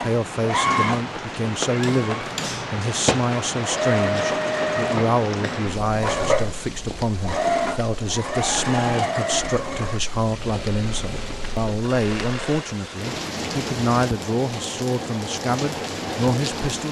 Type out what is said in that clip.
pale face of the monk became so livid, and his smile so strange, that Raoul, whose eyes were still fixed upon him, felt as if this smile had struck to his heart like an insult. Raoul lay, unfortunately. He could neither draw his sword from the scabbard, nor his pistol